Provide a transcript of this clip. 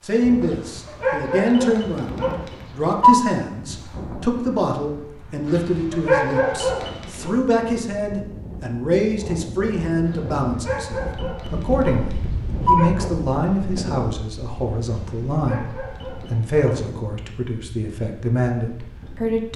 Saying this, he again turned round, dropped his hands, took the bottle, and lifted it to his lips, threw back his head, and raised his free hand to balance himself. Accordingly, he makes the line of his houses a horizontal line, and fails, of course, to produce the effect demanded.